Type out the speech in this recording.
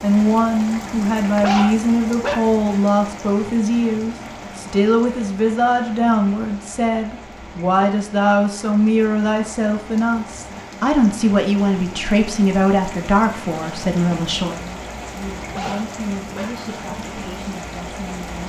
And one who had by reason of the cold lost both his ears, still with his visage downward, said, Why dost thou so mirror thyself in us? I don't see what you want to be traipsing about after dark for, said Marilla Short.